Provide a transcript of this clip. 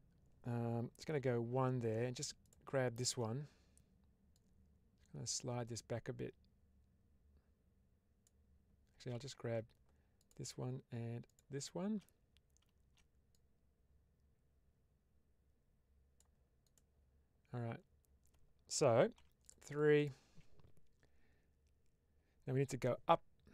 It's going to go 1 there, and just grab this one. I'm going to slide this back a bit. Actually, I'll just grab this one and this one. Alright, so 3. Now we need to go up